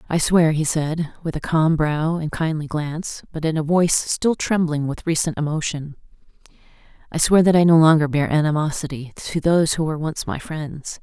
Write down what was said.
"I swear," he said, with a calm brow and kindly glance, but in a voice still trembling with recent emotion. "I swear that I no longer bear animosity to those who were once my friends.